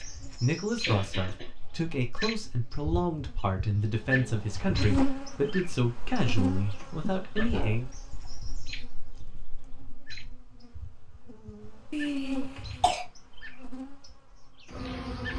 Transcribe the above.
Nicholas Rosta took a close and prolonged part in the defense of his country, but did so casually, without any aim.